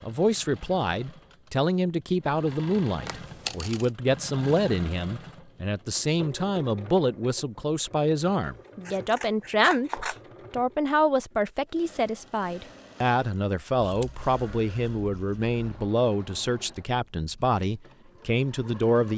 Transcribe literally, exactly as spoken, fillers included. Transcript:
A voice replied, telling him to keep out of the moonlight, or he would get some lead in him, and at the same time a bullet whistled close by his arm. "Get up and tramp." Torpenhow was perfectly satisfied. That another fellow, probably him who had remained below to search the captain's body, came to the door of the